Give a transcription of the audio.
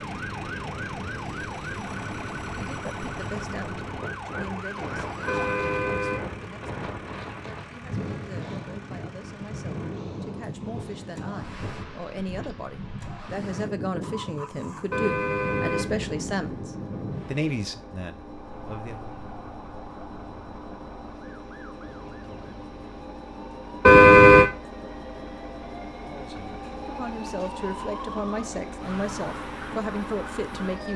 I think the best out to win Reddit by others and myself to catch more fish than I, or any other body, that has ever gone a-fishing with him could do, and especially salmons. The Navy's that. Over there. Upon himself to reflect upon my sex and myself for having thought fit to make use